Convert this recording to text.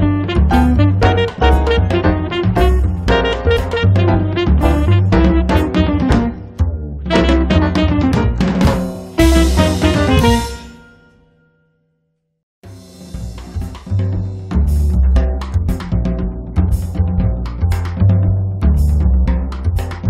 (no speech)